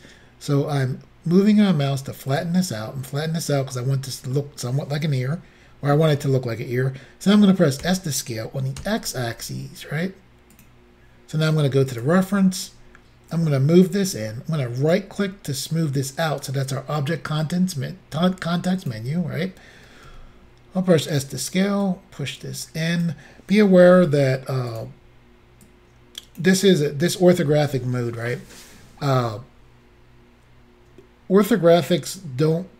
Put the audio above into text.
So I'm moving our mouse to flatten this out and flatten this out because I want this to look somewhat like an ear, or I want it to look like an ear. So I'm going to press S to scale on the x-axis, right? So now I'm going to go to the reference. I'm going to move this in. I'm going to right click to smooth this out. So that's our object context menu, right? I'll press S to scale, push this in. Be aware that this is this orthographic mode, right? Orthographics don't